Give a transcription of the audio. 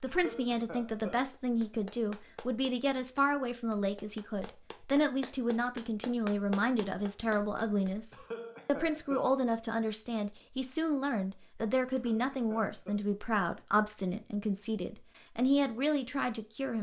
The prince began to think that the best thing he could do would be to get as far away from the lake as he could. Then at least he would not be continually reminded of his terrible ugliness. The prince grew old enough to understand. He soon learned that there could be nothing worse than to be proud, obstinate, and conceited, and he had really tried to cure himself